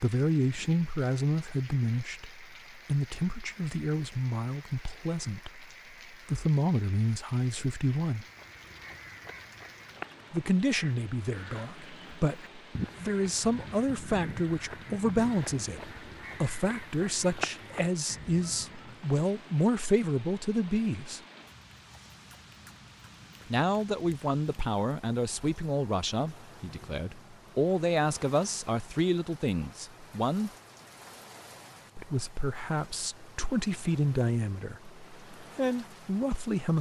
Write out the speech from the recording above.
The variation for azimuth had diminished, and the temperature of the air was mild and pleasant, the thermometer being as high as 51. The condition may be there, Doc, but there is some other factor which overbalances it. A factor such as is, well, more favorable to the bees. Now that we've won the power and are sweeping all Russia, he declared, all they ask of us are 3 little things. 1, it was perhaps 20 feet in diameter, and roughly hemispherical.